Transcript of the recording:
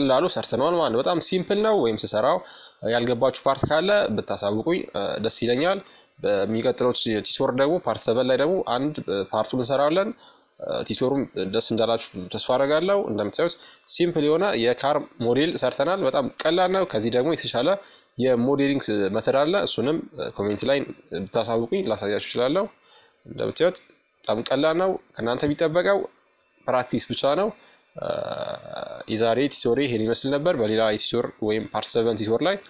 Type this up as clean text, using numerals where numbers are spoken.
ላሉ ሰርተናል ማለት በጣም ሲምፕል ነው ወይም ስሰራው ያልገባችሁ ፓርት ካለ ብታሳውቁኝ ደስ ይለኛል በሚቀጥለው ቲቶር ደግሞ ፓርት 7 ላይ ደግሞ አንድ ፓርቱን እንሰራለን ቲቶሩም ደስ እንዳላችሁ ተስፋ አደርጋለሁ እንደምታዩት ሲምፕል የሆነ የካር ሞዴል ሰርተናል በጣም ቀላል ነው ከዚህ ደግሞ የተሻለ የሞዴሊንግ ሜተድ አለ እሱንም ኮሜንት ላይ ብታሳውቁኝ ላሳያችሁ እችላለሁ እንደምታዩት በጣም ቀላል ነው ከናንተ ቢጠበቀው ፕራክቲስ ብቻ ነው ኢዛሬ ቲቶሪ ይሄን ይመስል ነበር በሌላ ቲቶር ወይም ፓርት 7 ቲቶር ላይ